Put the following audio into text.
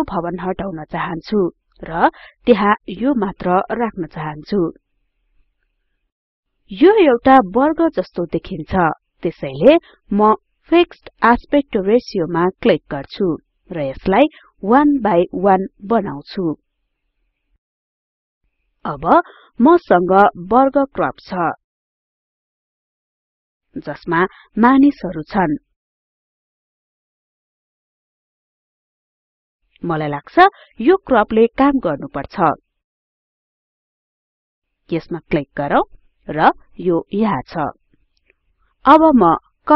भवन हटाउन चाहन्छु र त्यहाँ यो मात्र राख्न चाहन्छु यो एउटा वर्ग जस्तो देखिन्छ त्यसैले म फिक्स्ड एस्पेक्ट रेशियो मा क्लिक गर्छु र यसलाई 1:1 बनाउँछु अब मसँग वर्ग क्रप छ जसमा मानिसहरु छन् मलाई लाग्छ यो क्रपले काम गर्नुपर्छ यसमा क्लिक गरौँ र यो यहाँ छ अब म